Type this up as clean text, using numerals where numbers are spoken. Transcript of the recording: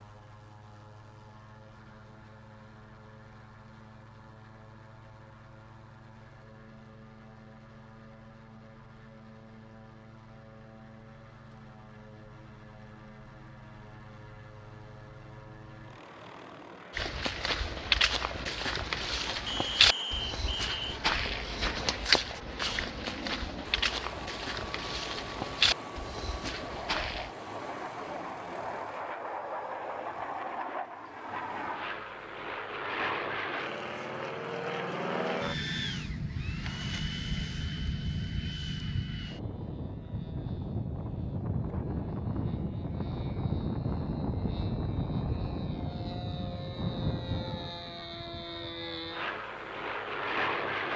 (no speech)